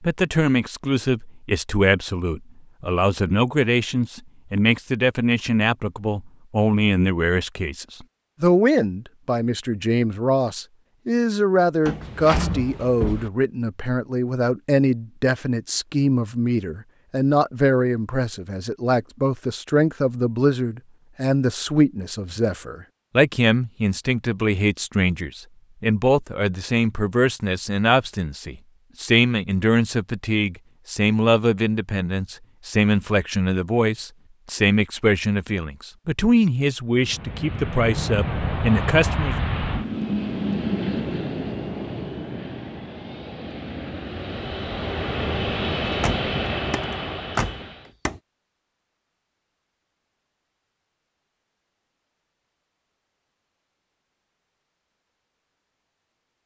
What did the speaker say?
but the term exclusive is too absolute, allows of no gradations, and makes the definition applicable only in the rarest cases. The Wind, by Mr. James Ross, is a rather gusty ode written apparently without any definite scheme of meter, and not very impressive as it lacks both the strength of the blizzard and the sweetness of Zephyr. Like him, he instinctively hates strangers, and both are the same perverseness and obstinacy, same endurance of fatigue, same love of independence, same inflection of the voice, same expression of feelings. Between his wish to keep the price up and the customer's